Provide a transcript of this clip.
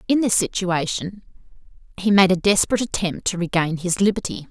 In this situation, he made a desperate attempt to regain his liberty.